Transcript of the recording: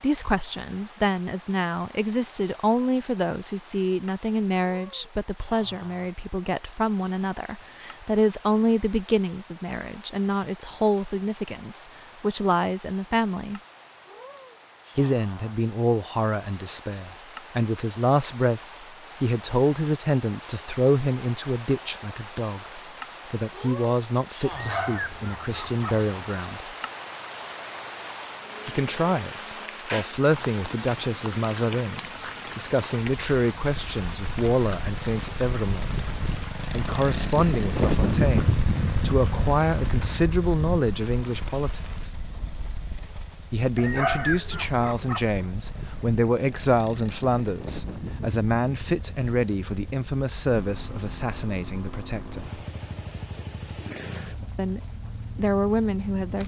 These questions, then as now, existed only for those who see nothing in marriage but the pleasure married people get from one another, that is, only the beginnings of marriage, and not its whole significance, which lies in the family. His end had been all horror and despair, and with his last breath he had told his attendants to throw him into a ditch like a dog, for that he was not fit to sleep in a Christian burial ground. He contrived, while flirting with the Duchess of Mazarin, discussing literary questions with Waller and St. Evremond, and corresponding with La Fontaine, to acquire a considerable knowledge of English politics. He had been introduced to Charles and James when they were exiles in Flanders, as a man fit and ready for the infamous service of assassinating the Protector. Then there were women who had their